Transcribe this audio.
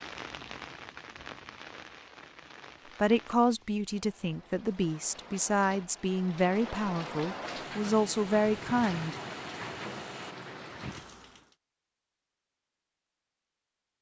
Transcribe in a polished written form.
But it caused Beauty to think that the Beast, besides being very powerful, was also very kind.